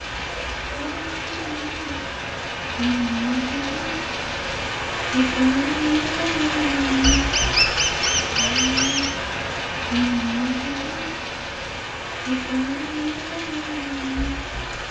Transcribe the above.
(no speech)